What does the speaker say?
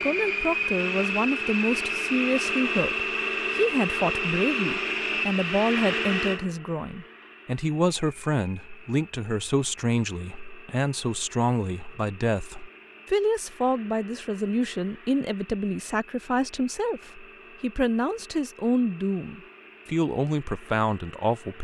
Conan Proctor was one of the most seriously hurt. He had fought bravely, and a ball had entered his groin. And he was her friend, linked to her so strangely and so strongly by death. Phileas Fogg, by this resolution, inevitably sacrificed himself. He pronounced his own doom. Feel only profound and awful